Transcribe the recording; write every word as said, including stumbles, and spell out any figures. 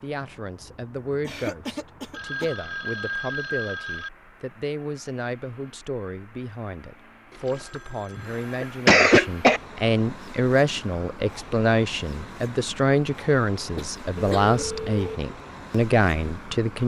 the utterance of the word ghost, together with the probability that there was a neighbourhood story behind it, forced upon her imagination an irrational explanation of the strange occurrences of the last evening, and again to the